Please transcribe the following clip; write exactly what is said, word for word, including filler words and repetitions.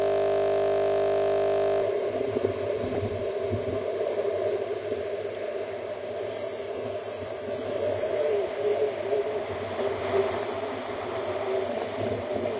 (no speech)